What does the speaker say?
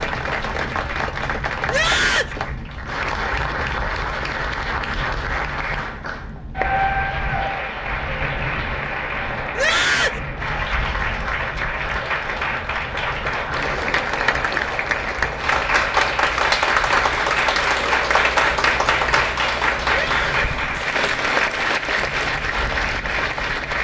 (no speech)